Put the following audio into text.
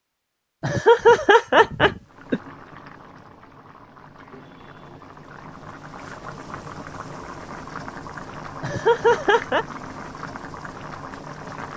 (no speech)